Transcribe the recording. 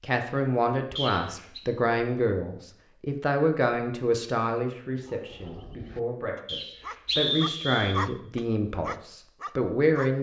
Katherine wanted to ask the Graham girls if they were going to a stylish reception before breakfast, but restrained the impulse. "But we're in